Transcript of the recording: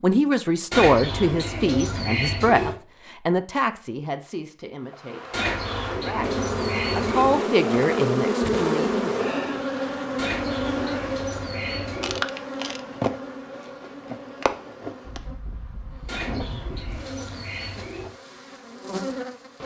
When he was restored to his feet and his breath, and the taxi had ceased to imitate a tall figure in an extremely